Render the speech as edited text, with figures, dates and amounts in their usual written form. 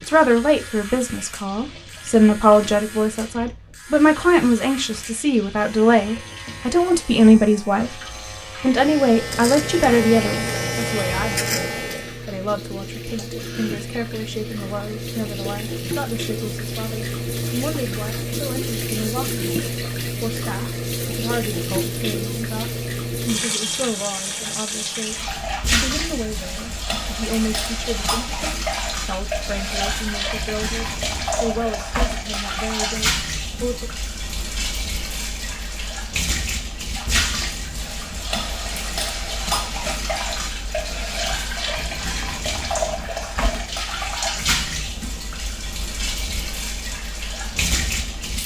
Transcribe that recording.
"It's rather late for a business call," said an apologetic voice outside, "but my client was anxious to see you without delay. I don't want to be anybody's wife. And anyway, I liked you better the other way." That's the way I did. But I loved to watch her fingers carefully shaping the letters. Nevertheless, he thought the shape was his father's, and wondered why so interested in walking him. Poor staff, it could hardly be called a tree, he thought, because it was so large and oddly shaped. And to hidden away there, if he only pictured the instinct, South Frank watching the girl did, so well expressed him that very day,